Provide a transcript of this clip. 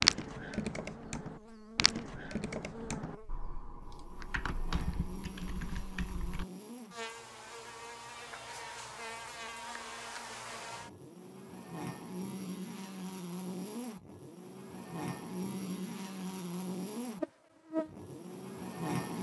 (no speech)